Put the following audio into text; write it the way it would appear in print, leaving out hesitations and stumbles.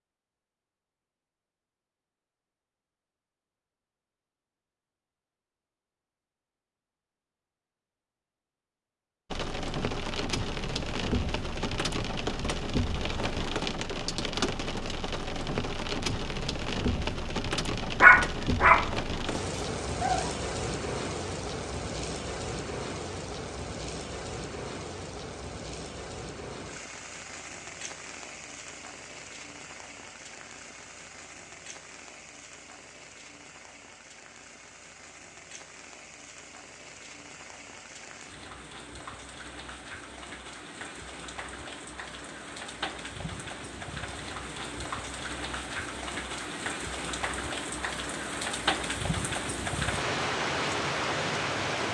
(no speech)